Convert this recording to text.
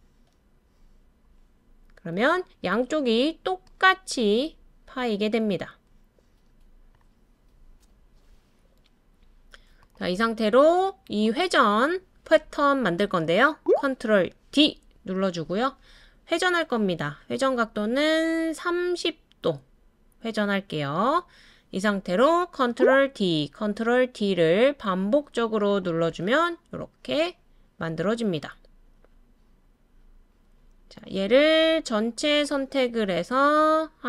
그러면 양쪽이 똑같이 파이게 됩니다. 자, 이 상태로 이 회전 패턴 만들 건데요. 컨트롤 D 눌러주고요. 회전할 겁니다. 회전 각도는 30도 회전할게요. 이 상태로 컨트롤 D, 컨트롤 D를 반복적으로 눌러주면 이렇게 만들어집니다. 자, 얘를 전체 선택을 해서